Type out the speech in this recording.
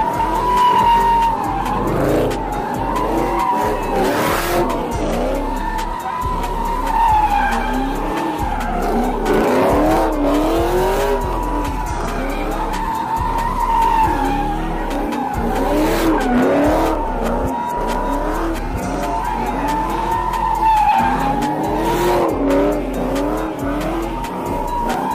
(no speech)